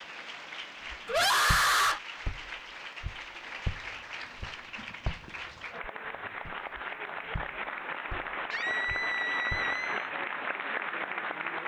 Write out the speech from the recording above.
(no speech)